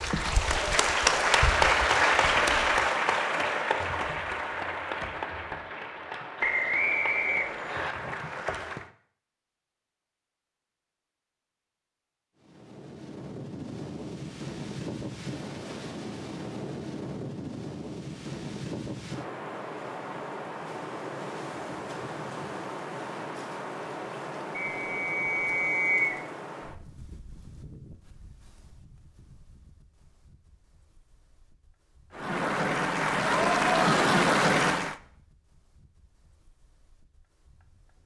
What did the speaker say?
(no speech)